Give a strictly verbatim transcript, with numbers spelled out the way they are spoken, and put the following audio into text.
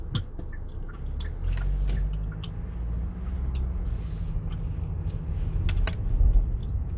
(no speech)